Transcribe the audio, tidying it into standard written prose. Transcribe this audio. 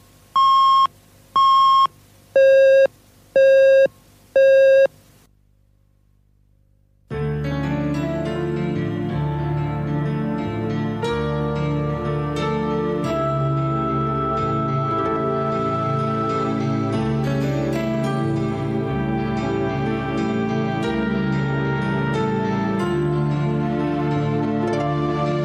(no speech)